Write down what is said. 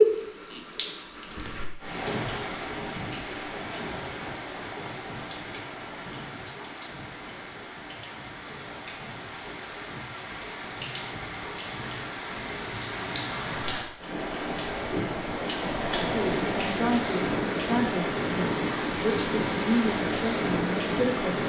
Exactly, exactly. Which is really important and critical.